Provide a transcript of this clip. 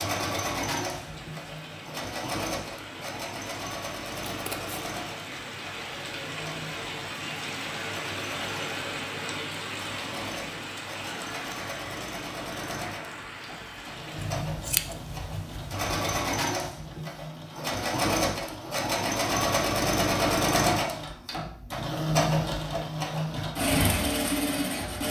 (no speech)